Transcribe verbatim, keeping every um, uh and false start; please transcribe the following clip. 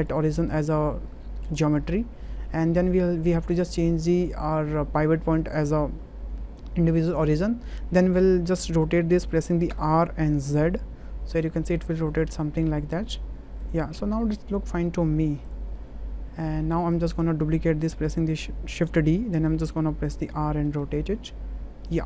origin as a geometry, and then we'll we have to just change the our uh, pivot point as a individual origin. Then we'll just rotate this pressing the R and Z, so you can see it will rotate something like that. Yeah, so now it look fine to me. And now I'm just gonna duplicate this pressing the sh shift D, then I'm just gonna press the R and rotate it. Yeah,